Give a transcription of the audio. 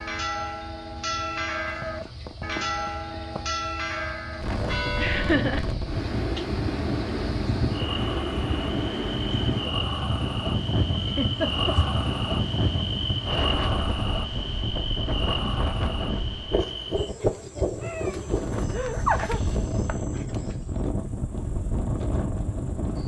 (no speech)